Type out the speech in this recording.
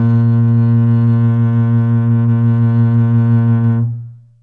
(no speech)